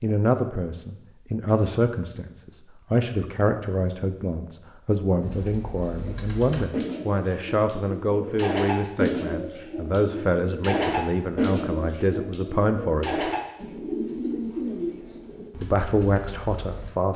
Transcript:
In another person, in other circumstances, I should have characterized her glance as one of inquiry and wonder. Why, they're sharper than a Goldfield real estate man, and those fellas make you believe an alkali desert was a pine forest. The battle waxed hotter, faster.